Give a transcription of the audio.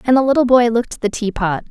And the little boy looked at the teapot.